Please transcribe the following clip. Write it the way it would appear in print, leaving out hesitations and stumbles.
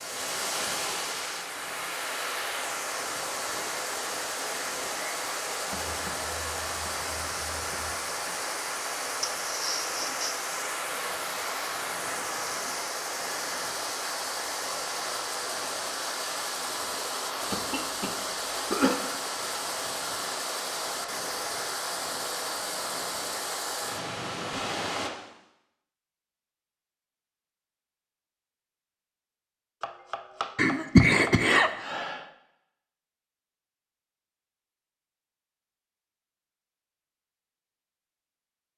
(no speech)